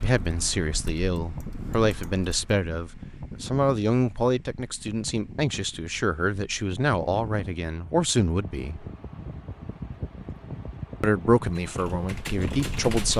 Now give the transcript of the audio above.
She had been seriously ill. Her life had been despaired of. Somehow the young Polytechnic student seemed anxious to assure her that she was now all right again, or soon would be. Uttered brokenly for a moment, gave a deep, troubled sigh.